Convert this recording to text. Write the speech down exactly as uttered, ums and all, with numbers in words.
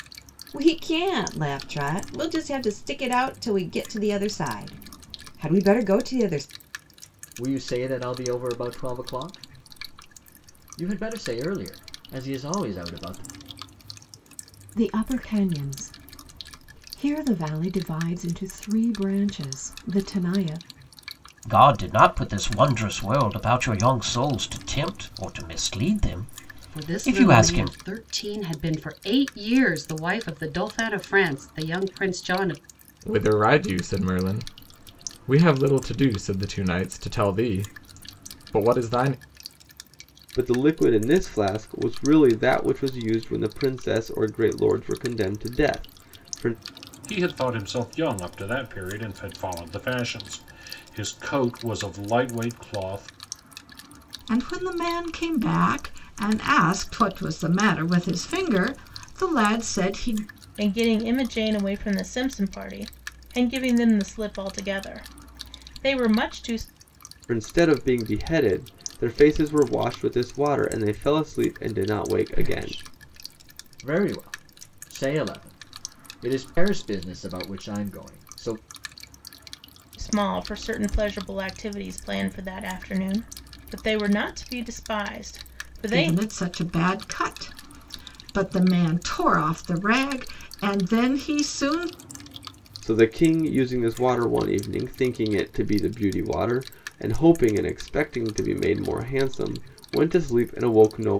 We can't, laughed Trot. We'll just have to stick it out till we get to the other side. Had we better go to the other side? Will you say that I'll be over about twelve o'clock? You had better say earlier, as he is always out about them. The Upper Canyons. Here the valley divides into three branches, the Tenaya. God did not put this wondrous world about your young souls to tempt or to mislead them. For this if you ask him, thirteen had been for eight years the wife of the Dauphin of France, the young Prince John of... Whither ride you, said Merlin. We have little to do, said the two knights, to tell thee. But what is thine... But the liquid in this flask was really that which was used when the princess or great lords were condemned to death. For he had thought himself young up to that period and had followed the fashions. His coat was of lightweight cloth. And when the man came back and asked what was the matter with his finger, the lad said he'd been getting Imogen away from the Simpson party and giving them the slip altogether. They were much too... For instead of being beheaded, their faces were washed with this water, and they fell asleep and did not wake again. Very well. Say eleven. It is Paris business about which I am going, so... Small for certain pleasurable activities planned for that afternoon, but they were not to be despised, for they... Isn't it such a bad cut? But the man tore off the rag, and then he soon... So the king, using this water one evening, thinking it to be the beauty water, and hoping and expecting to be made more handsome, went to sleep and awoke no